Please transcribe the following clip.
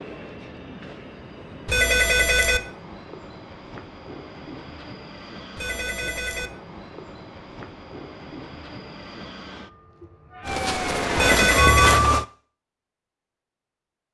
(no speech)